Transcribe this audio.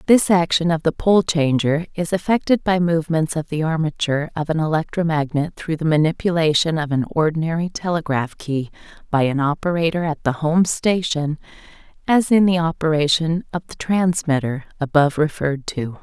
This action of the pole changer is affected by movements of the armature of an electromagnet through the manipulation of an ordinary telegraph key by an operator at the home station, as in the operation of the transmitter above referred to.